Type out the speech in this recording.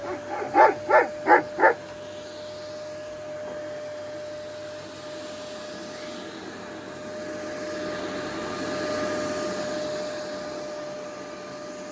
(no speech)